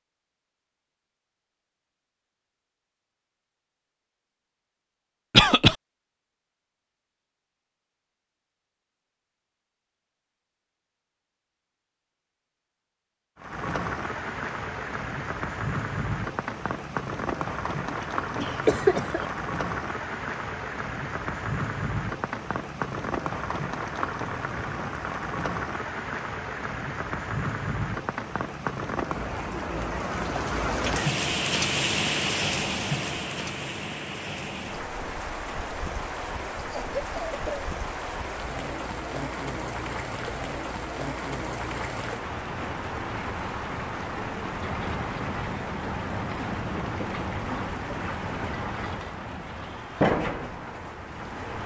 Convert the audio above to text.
(no speech)